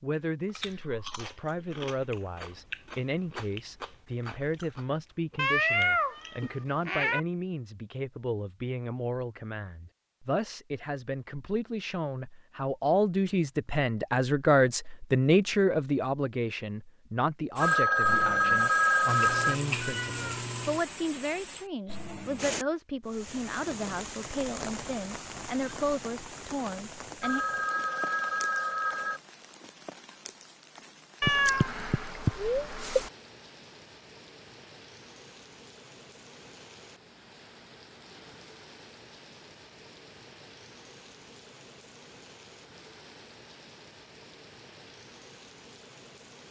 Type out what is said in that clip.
Whether this interest was private or otherwise, in any case, the imperative must be conditional, and could not by any means be capable of being a moral command. Thus, it has been completely shown how all duties depend as regards the nature of the obligation, not the object of the action, on the same principle. But what seemed very strange was that those people who came out of the house were pale and thin, and their clothes were torn, and